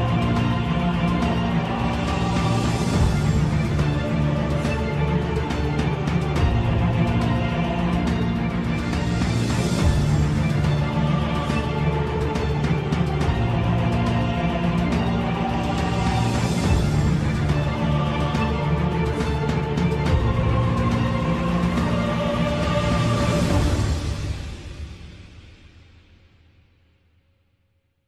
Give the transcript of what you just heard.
(no speech)